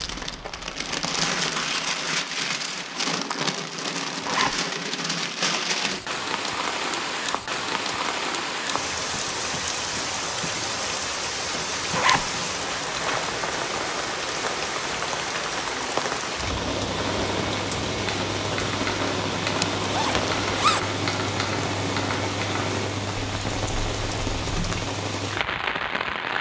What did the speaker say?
(no speech)